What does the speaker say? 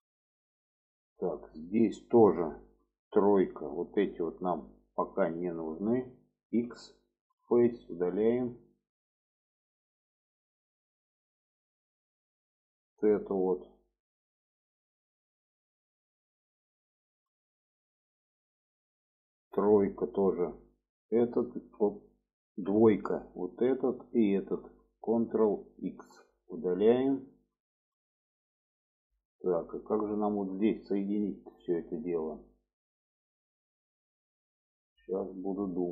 Так, здесь тоже тройка. Вот эти вот нам пока не нужны. X, Face удаляем. Вот это вот. Тройка тоже. Этот, двойка. Вот этот и этот. Ctrl-X. Удаляем. Так, и как же нам вот здесь соединить все это дело? Сейчас буду думать.